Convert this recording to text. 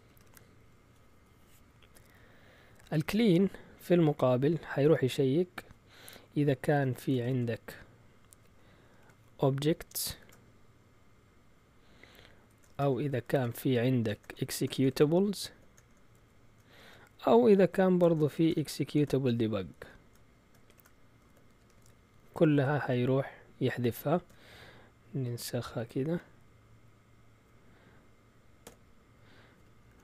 الكلين في المقابل هيروح يشيك إذا كان في عندك objects أو إذا كان في عندك executables أو إذا كان برضو في executable debug، كلها هيروح يحذفها. ننسخها كده.